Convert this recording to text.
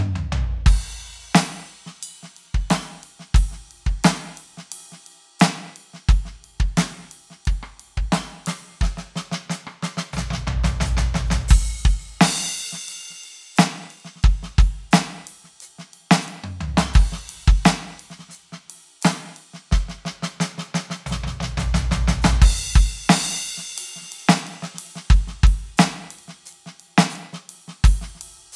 (no speech)